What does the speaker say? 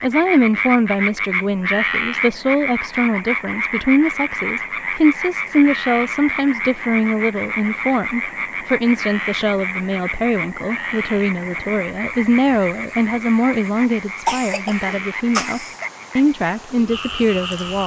As I am informed by Mr. Gwyn Jeffries, the sole external difference between the sexes consists in the shells sometimes differing a little in form. For instance, the shell of the male periwinkle, Littorina littorea, is narrower and has a more elongated spire than that of the female. The same track and disappeared over the wall.